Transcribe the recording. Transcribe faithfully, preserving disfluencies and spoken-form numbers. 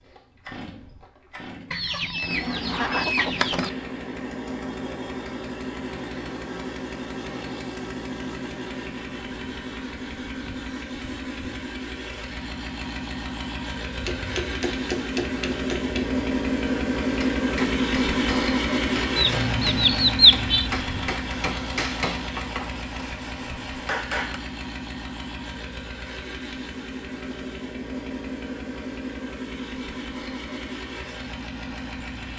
(no speech)